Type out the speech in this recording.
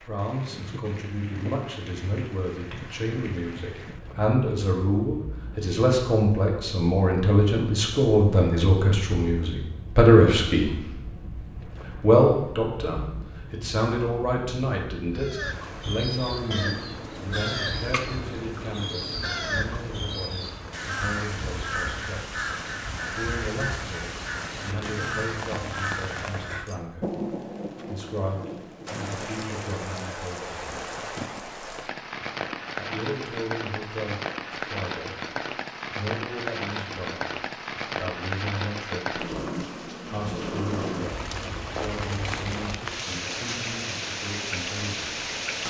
France has contributed much that is noteworthy to chamber music, and as a rule, it is less complex and more intelligently scored than his orchestral music. Paderewski. Well, Doctor, it sounded all right tonight, didn't it? The legs are removed, and then a carefully fitted canvas, and during the last case, he handed a photograph of himself to Mr. Franco, inscribed, the auditorium hotel Friday, nobody had in his brother, without leaving on a trip, asked the following the